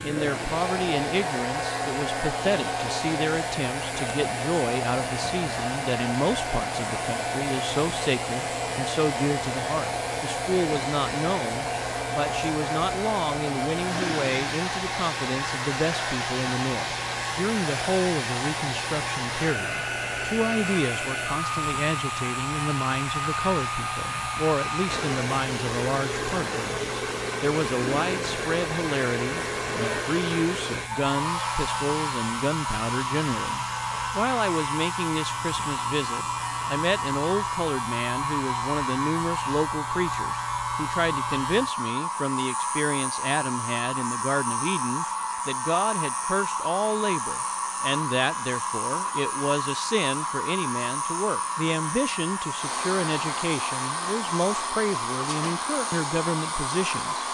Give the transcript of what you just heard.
In their poverty and ignorance, it was pathetic to see their attempts to get joy out of the season that in most parts of the country is so sacred and so dear to the heart. The school was not known, but she was not long in winning her way into the confidence of the best people in the North. During the whole of the Reconstruction period, two ideas were constantly agitating in the minds of the colored people, or at least in the minds of a large part of them. There was a widespread hilarity and free use of guns, pistols, and gunpowder generally. While I was making this Christmas visit, I met an old colored man who was one of the numerous local preachers who tried to convince me, from the experience Adam had in the Garden of Eden, that God had cursed all labor, and that, therefore, it was a sin for any man to work. The ambition to secure an education was most praiseworthy and encouraged her government positions.